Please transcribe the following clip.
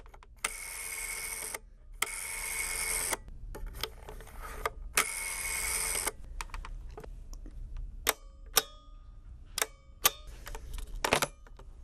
(no speech)